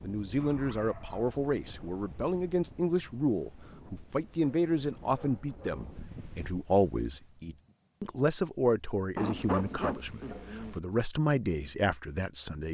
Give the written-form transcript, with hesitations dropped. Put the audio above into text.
The New Zealanders are a powerful race who are rebelling against English rule, who fight the invaders and often beat them, and who always eat. Less of oratory as a human accomplishment. For the rest of my days after that Sunday